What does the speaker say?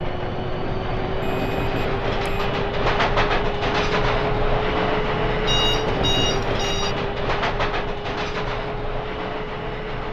(no speech)